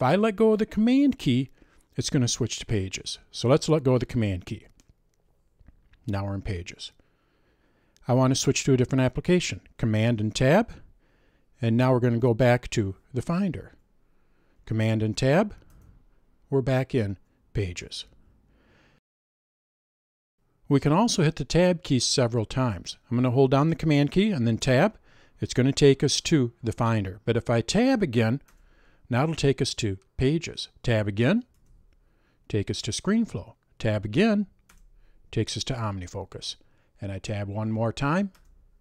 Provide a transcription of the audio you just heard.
If I let go of the Command key, it's going to switch to Pages. So let's let go of the Command key. Now we're in Pages. I want to switch to a different application. Command and Tab. And now we're going to go back to the Finder. Command and Tab. We're back in Pages. We can also hit the Tab key several times. I'm going to hold down the Command key and then Tab. It's going to take us to the Finder. But if I Tab again, now it'll take us to Pages. Tab again, take us to ScreenFlow. Tab again, takes us to OmniFocus. And I tab one more time,